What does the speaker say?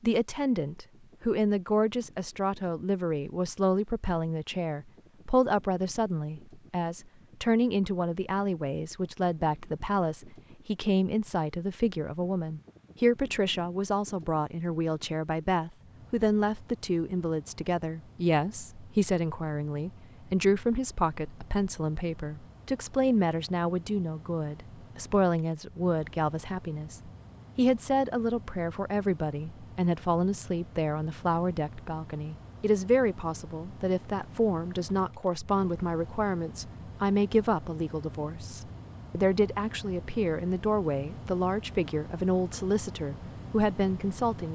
The attendant, who in the gorgeous Estrato livery was slowly propelling the chair, pulled up rather suddenly, as, turning into one of the alleyways which led back to the palace, he came in sight of the figure of a woman. Here Patricia was also brought in her wheel chair by Beth, who then left the two invalids together. "Yes?" he said inquiringly, and drew from his pocket a pencil and paper. To explain matters now would do no good, spoiling as it would Galva's happiness. He had said a little prayer for everybody, and had fallen asleep there on the flower-decked balcony. "It is very possible that if that form does not correspond with my requirements, I may give up a legal divorce." There did actually appear in the doorway the large figure of an old solicitor who had been consulting